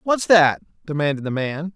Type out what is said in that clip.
"What's that?" demanded the man.